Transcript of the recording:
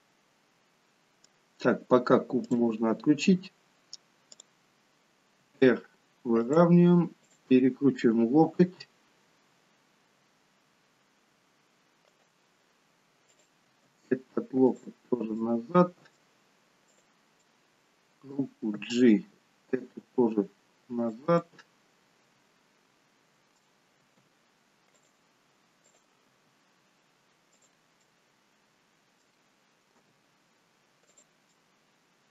Так, пока куб можно отключить. R выравниваем, перекручиваем локоть. Этот локоть тоже назад. Руку G эту тоже назад.